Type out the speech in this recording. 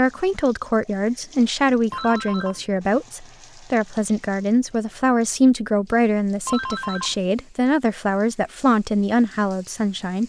There are quaint old courtyards and shadowy quadrangles hereabouts. There are pleasant gardens where the flowers seem to grow brighter in the sanctified shade than other flowers that flaunt in the unhallowed sunshine.